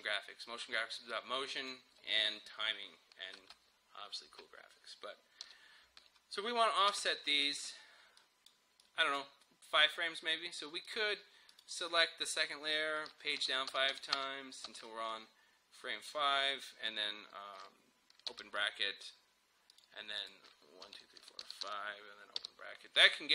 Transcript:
graphics. Motion graphics is about motion and timing and obviously cool graphics. So we want to offset these, I don't know, 5 frames maybe. So we could select the second layer, page down 5 times until we're on frame 5, and then open bracket, and then 1, 2, 3, 4, 5, and then open bracket. That can get